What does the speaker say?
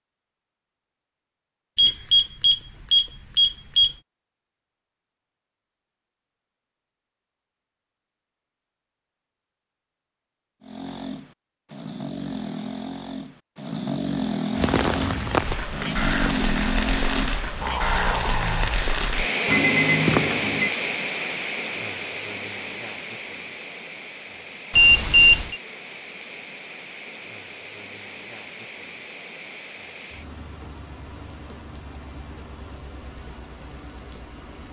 (no speech)